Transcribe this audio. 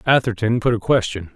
Atherton put a question.